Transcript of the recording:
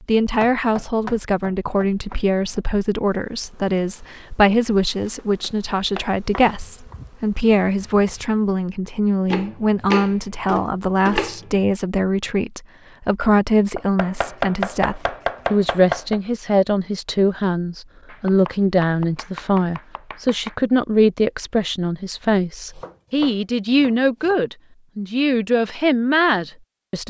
The entire household was governed according to Pierre's supposed orders, that is, by his wishes, which Natásha tried to guess. And Pierre, his voice trembling continually, went on to tell of the last days of their retreat, of Karatáev's illness and his death. He was resting his head on his 2 hands and looking down into the fire, so she could not read the expression on his face. He did you no good, and you drove him mad. Just